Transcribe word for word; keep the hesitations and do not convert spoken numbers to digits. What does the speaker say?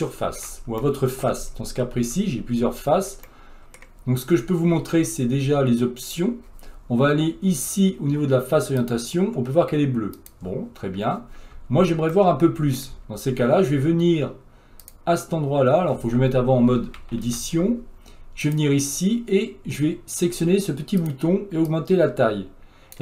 surface ou à votre face. Dans ce cas précis, j'ai plusieurs faces. Donc ce que je peux vous montrer, c'est déjà les options. On va aller ici au niveau de la face orientation. On peut voir qu'elle est bleue. Bon, très bien. Moi, j'aimerais voir un peu plus. Dans ces cas-là, je vais venir à cet endroit-là. Alors, il faut que je me mette avant en mode édition. Je vais venir ici et je vais sélectionner ce petit bouton et augmenter la taille.